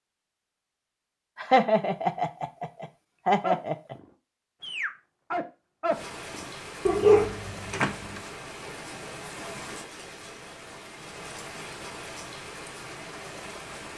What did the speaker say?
(no speech)